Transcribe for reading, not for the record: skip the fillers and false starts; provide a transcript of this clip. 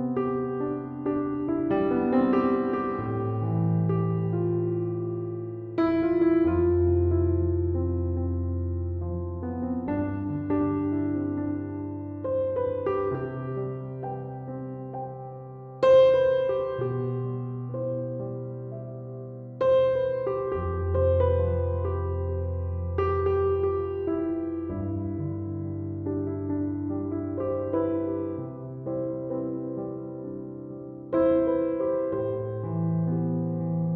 (no speech)